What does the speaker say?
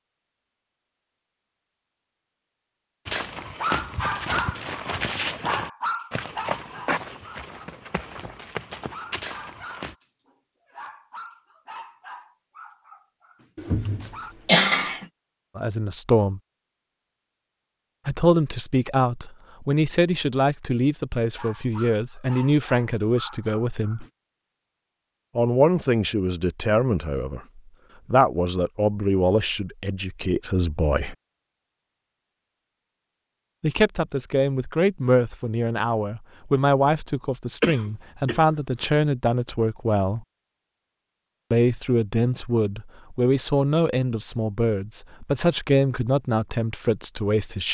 As in a storm. I told him to speak out, when he said he should like to leave the place for a few years, and he knew Frank had a wish to go with him. On one thing she was determined, however. That was that Aubrey Wallace should educate his boy. They kept up this game with great mirth for near an hour, when my wife took off the string and found that the churn had done its work well. Lay through a dense wood, where we saw no end of small birds, but such game could not now tempt Fritz to waste his